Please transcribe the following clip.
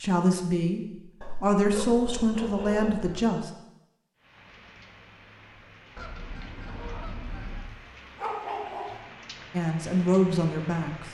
Shall this be? Are their souls to enter the land of the just? Hands and robes on their backs.